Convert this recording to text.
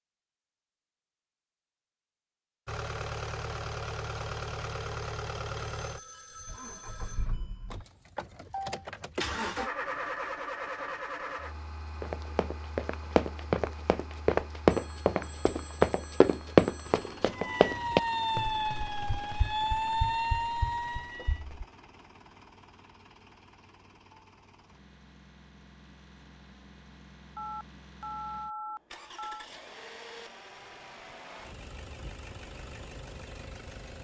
(no speech)